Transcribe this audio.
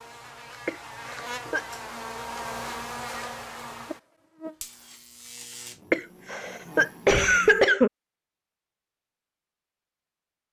(no speech)